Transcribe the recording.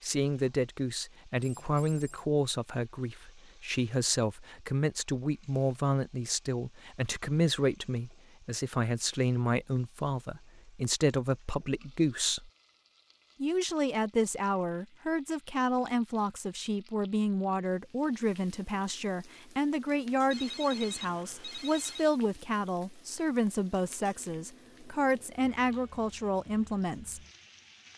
Seeing the dead goose, and inquiring the cause of her grief, she herself commenced to weep more violently still, and to commiserate me, as if I had slain my own father, instead of a public goose. Usually at this hour, herds of cattle and flocks of sheep were being watered or driven to pasture, and the great yard before his house was filled with cattle, servants of both sexes, carts, and agricultural implements.